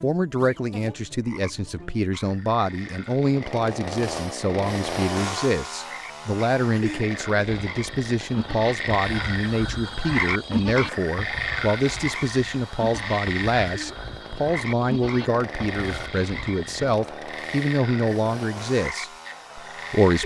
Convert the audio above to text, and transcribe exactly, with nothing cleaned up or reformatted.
Former directly answers to the essence of Peter's own body and only implies existence so long as Peter exists. The latter indicates rather the disposition of Paul's body than the nature of Peter, and therefore, while this disposition of Paul's body lasts, Paul's mind will regard Peter as present to itself, even though he no longer exists, or is